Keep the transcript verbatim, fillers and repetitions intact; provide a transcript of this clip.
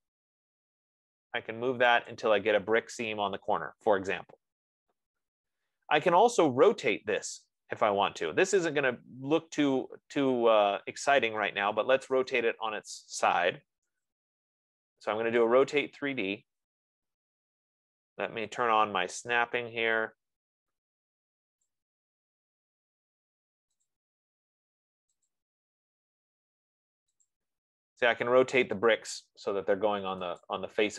I can move that until I get a brick seam on the corner, for example. I can also rotate this if I want to. This isn't going to look too, too uh, exciting right now, but let's rotate it on its side. So I'm going to do a rotate three D. Let me turn on my snapping here. See, I can rotate the bricks so that they're going on the, on the face